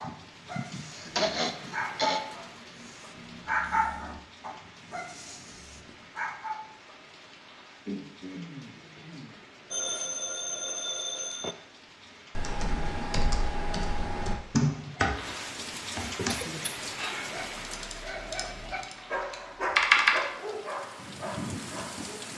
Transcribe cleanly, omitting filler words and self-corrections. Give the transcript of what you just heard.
(no speech)